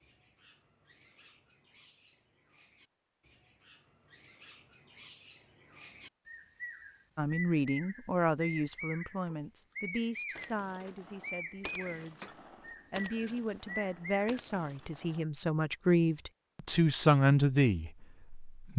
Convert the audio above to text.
I'm in reading or other useful employments." The beast sighed as he said these words, and Beauty went to bed very sorry to see him so much grieved. "Who sung unto thee?